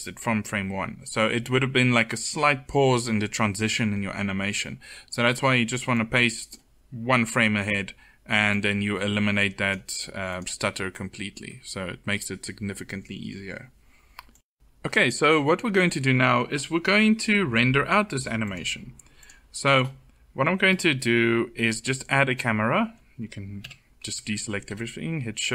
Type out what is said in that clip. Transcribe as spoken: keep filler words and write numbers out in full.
it from frame one. So it would have been like a slight pause in the transition in your animation. So that's why you just want to paste one frame ahead, and then you eliminate that uh, stutter completely. So it makes it significantly easier. Okay, so what we're going to do now is we're going to render out this animation. So what I'm going to do is just add a camera. You can just deselect everything, hit shift